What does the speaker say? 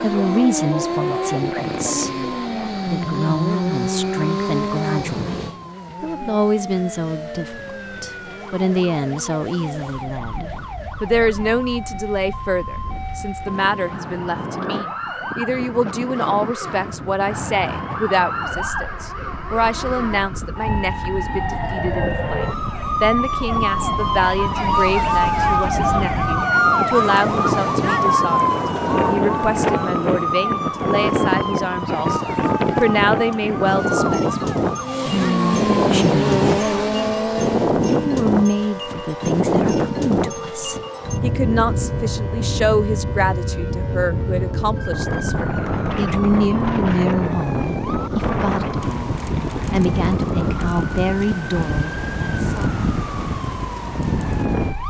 There were reasons for its increase. It had grown and strengthened gradually. It had always been so difficult, but in the end so easily led. But there is no need to delay further, since the matter has been left to me. Either you will do in all respects what I say, without resistance, or I shall announce that my nephew has been defeated in the fight. Then the king asked the valiant and brave knight who was his nephew to allow himself to be disarmed. He requested my Lord Yvain to lay aside his arms also, for now they may well dispense with them. You were made for the things that are common to us. He could not sufficiently show his gratitude to her who had accomplished this for him. He drew nearer and nearer home. He forgot it all, and began to think how very dull that song.